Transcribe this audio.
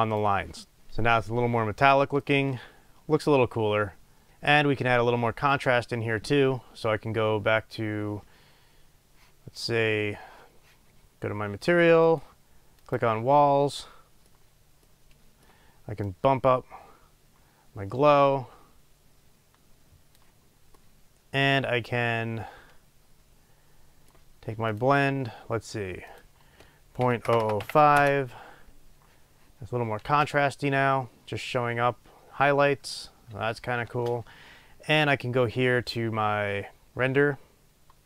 on the lines. So now it's a little more metallic looking, looks a little cooler. And we can add a little more contrast in here too. So I can go back to, let's say, go to my material, click on walls. I can bump up my glow. And I can take my blend, let's see, 0.005. There's a little more contrasty now, just showing up highlights. That's kind of cool. And I can go here to my render